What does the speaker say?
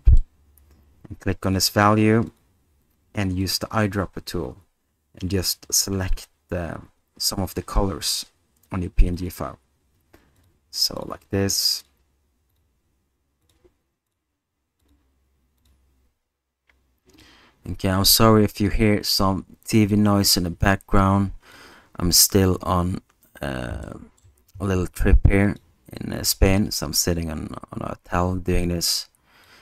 And click on this value and use the eyedropper tool and just select some of the colors on your PNG file. So like this. Okay, I'm sorry if you hear some TV noise in the background. I'm still on a little trip here in Spain, so I'm sitting on a hotel doing this.